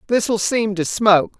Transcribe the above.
This will seem to smoke,